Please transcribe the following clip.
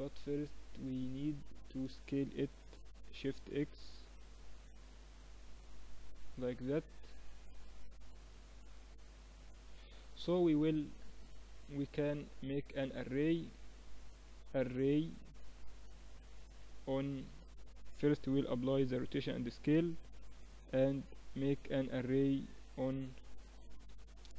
but first we need to scale it. Shift X like that. So we can make an array on. First we'll apply the rotation and the scale and make an array on